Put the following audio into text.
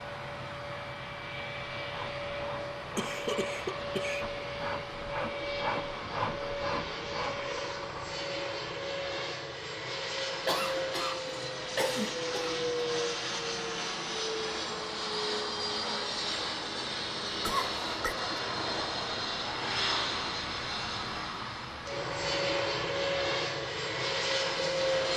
(no speech)